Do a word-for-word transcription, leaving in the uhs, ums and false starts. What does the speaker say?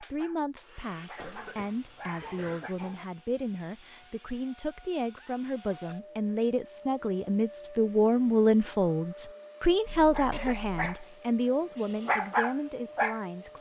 Three months passed, and, as the old woman had bidden her, the queen took the egg from her bosom and laid it snugly amidst the warm woolen folds. Queen held out her hand, and the old woman examined its lines